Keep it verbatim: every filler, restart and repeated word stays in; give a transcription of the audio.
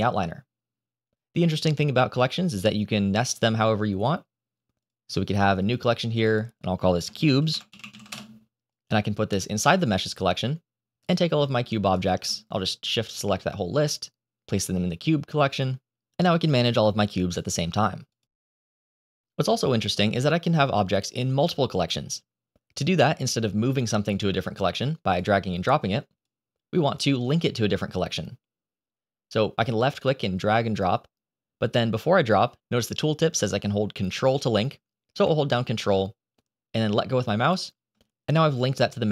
outliner. The interesting thing about collections is that you can nest them however you want. So we could have a new collection here, and I'll call this cubes. And I can put this inside the meshes collection and take all of my cube objects. I'll just shift select that whole list, place them in the cube collection, and now I can manage all of my cubes at the same time. What's also interesting is that I can have objects in multiple collections. To do that, instead of moving something to a different collection by dragging and dropping it, we want to link it to a different collection. So I can left click and drag and drop, but then before I drop, notice the tooltip says I can hold Control to link. So I'll hold down Control and then let go with my mouse. And now I've linked that to the